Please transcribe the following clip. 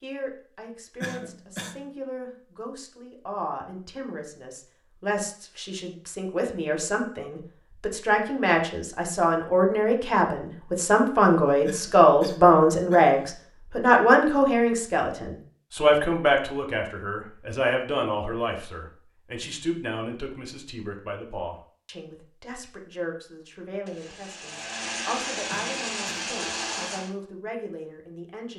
Here I experienced a singular ghostly awe and timorousness, lest she should sink with me or something. But striking matches, I saw an ordinary cabin with some fungoids, skulls, bones, and rags, but not one cohering skeleton. So I've come back to look after her, as I have done all her life, sir. And she stooped down and took Mrs. Tebrick by the paw, with desperate jerks of the travailing intestines, also that I was on my feet as I moved the regulator in the engine